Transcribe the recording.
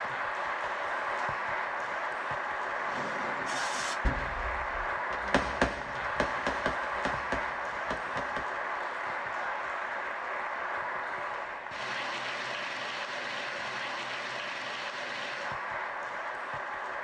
(no speech)